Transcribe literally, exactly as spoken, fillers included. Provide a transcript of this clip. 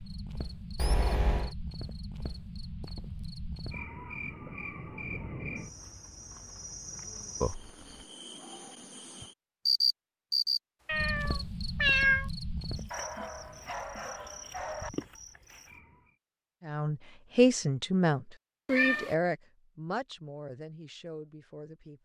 Town hastened to mount. Grieved Eric much more than he showed before the people.